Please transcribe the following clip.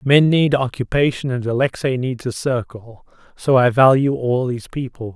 Men need occupation and Alexei needs a circle, so I value all these people.